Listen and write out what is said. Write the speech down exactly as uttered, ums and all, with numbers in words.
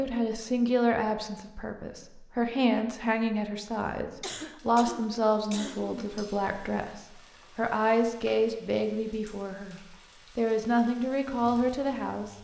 had a singular absence of purpose. Her hands, hanging at her sides, lost themselves in the folds of her black dress. Her eyes gazed vaguely before her. There was nothing to recall her to the house,